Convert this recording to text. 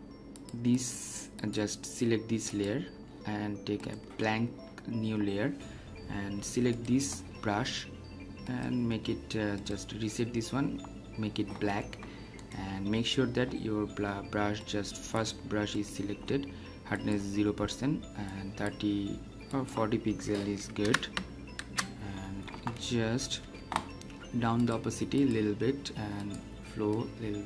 this, just select this layer and take a blank new layer and select this brush and make it just reset this one, make it black, and make sure that your brush, just first brush is selected, hardness 0% and 30 or 40 pixel is good, and just down the opacity a little bit and flow a little